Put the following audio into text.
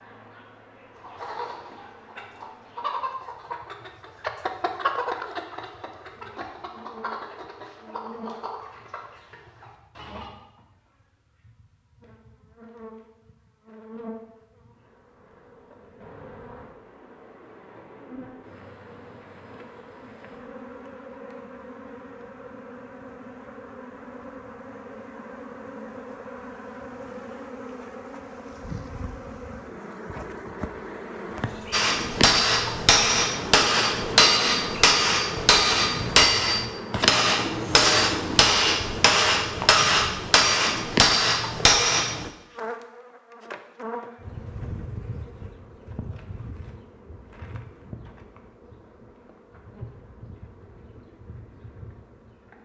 (no speech)